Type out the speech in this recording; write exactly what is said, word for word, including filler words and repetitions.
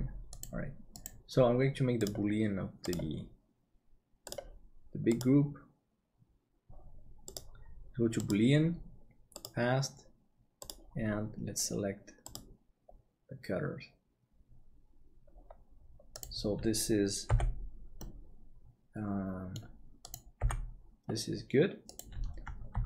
All right, so I'm going to make the Boolean of the the big group. Go to Boolean, past, and let's select the cutters. So this is um, this is good.